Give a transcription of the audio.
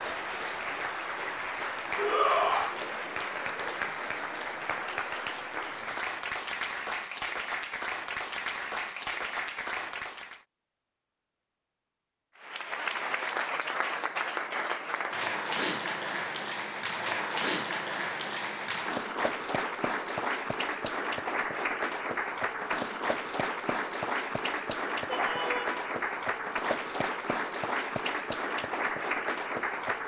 (no speech)